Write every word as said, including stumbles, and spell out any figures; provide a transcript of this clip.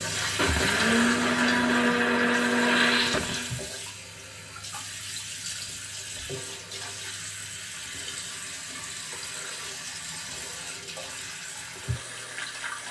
(no speech)